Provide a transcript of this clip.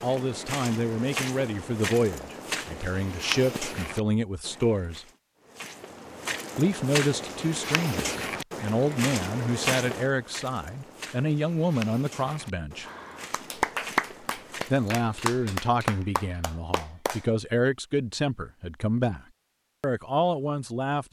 All this time they were making ready for the voyage, repairing the ship and filling it with stores. Leif noticed two strangers, an old man who sat at Eric's side and a young woman on the crossbench. Then laughter and talking began in the hall because Eric's good temper had come back. Eric all at once laughed